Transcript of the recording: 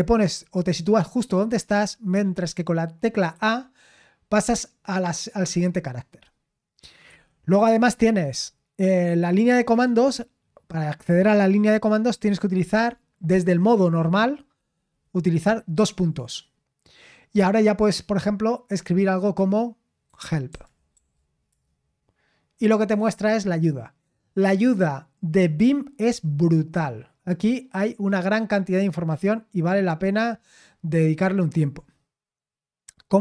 te pones o te sitúas justo donde estás, mientras que con la tecla A pasas al siguiente carácter. Luego además tienes la línea de comandos. Para acceder a la línea de comandos tienes que utilizar desde el modo normal, utilizar 2 puntos. Y ahora ya puedes, por ejemplo, escribir algo como help. Y lo que te muestra es la ayuda. La ayuda de Vim es brutal. Aquí hay una gran cantidad de información y vale la pena dedicarle un tiempo.